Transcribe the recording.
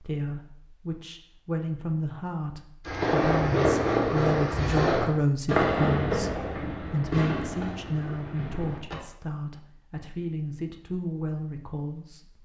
tear, which, welling from the heart, burns where its drop corrosive falls, and makes each nerve in torches start at feelings it too well recalls.